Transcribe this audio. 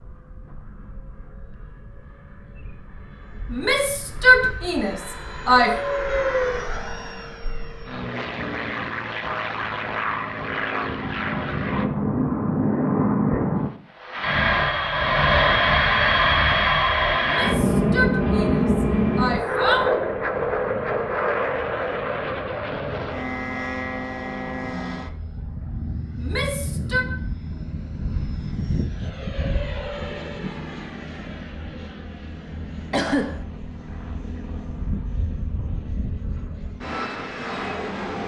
Mr. Penis,